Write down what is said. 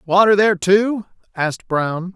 "Water there, too?" asked Brown.